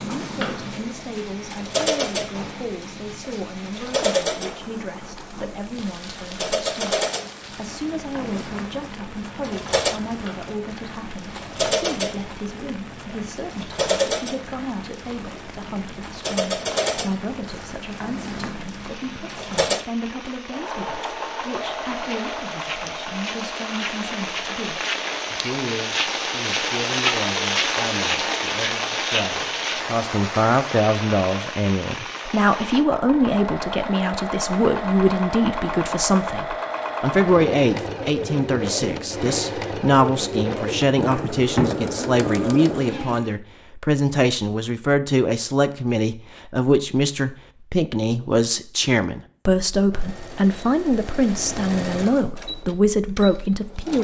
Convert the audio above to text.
On foot, in the stables, and all over the great halls, they saw a number of men richly dressed, but every one turned very smart. As soon as I awoke I jumped up and hurried to tell my brother all that had happened. He had left his room, for his servant told me that he had gone out at daybreak to hunt for the stranger. My brother took such a fancy to him that he pressed him to spend a couple of days with us, which, after a little hesitation, Mrs. Jones consented to do. He knew he was giving the Raven almonds for every subscriber, costing $5,000 annually. Now, if you were only able to get me out of this wood, you would indeed be good for something. On February 8th, 1836, this novel scheme for shutting off petitions against slavery immediately upon their presentation was referred to a select committee, of which Mr. Pinckney was chairman. Burst open, and finding the prince standing alone, the wizard broke into peals